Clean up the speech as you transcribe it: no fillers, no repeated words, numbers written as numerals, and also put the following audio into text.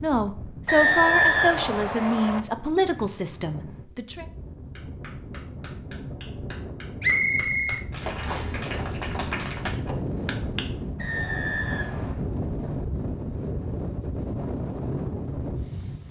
No, so far as socialism means a political system.